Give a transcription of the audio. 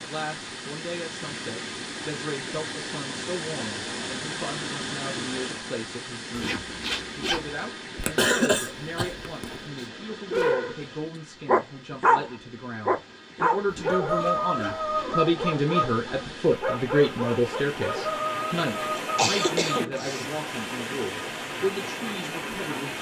Last, one day at sunset, Desiree felt the sun so warm that he thought he was now near the place of his dream. He pulled it out, and Mary at once became a beautiful girl with a golden skin who jumped lightly to the ground. In order to do her more honor, Tubby came to meet her at the foot of the great marble staircase. Tonight, I dreamed that I was walking in the wood, where the trees were covered with